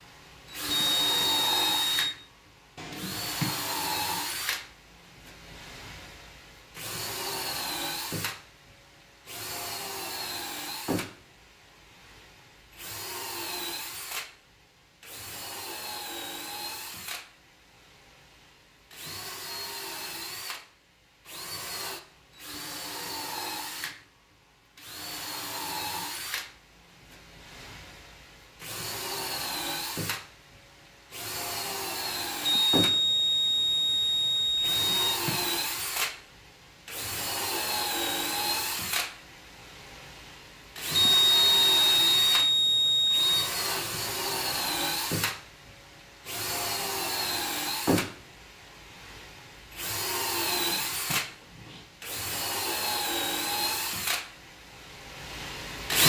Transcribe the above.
(no speech)